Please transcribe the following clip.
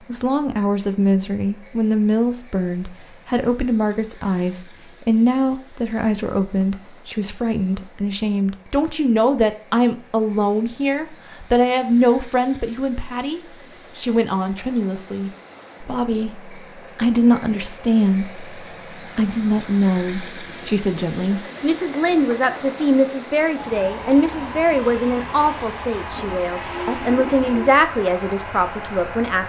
Those long hours of misery, when the mills burned, had opened Margaret's eyes, and now that her eyes were opened, she was frightened and ashamed. "Don't you know that I'm alone here? That I have no friends but you and Patty?" she went on tremulously. "Bobby, I did not understand. I did not know," she said gently. "Mrs. Lynde was up to see Mrs. Barry today, and Mrs. Barry was in an awful state," she wailed, "and looking exactly as it is proper to look when asked